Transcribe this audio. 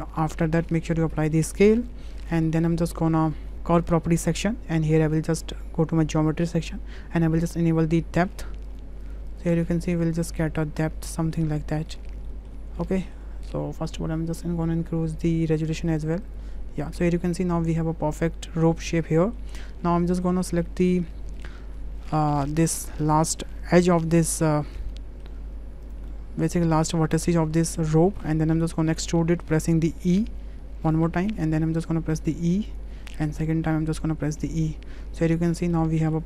After that, make sure you apply the scale, and then I'm just gonna call property section, and here I will just go to my geometry section and I will just enable the depth. So here you can see we'll just get a depth something like that. Okay, so first of all I'm just gonna increase the resolution as well. Yeah, so here you can see now we have a perfect rope shape here. Now I'm just gonna select the this last edge of this basically last vertices of this rope, and then I'm just gonna extrude it pressing the E one more time, and then I'm just gonna press the E, and second time I'm just gonna press the E. So here you can see now we have a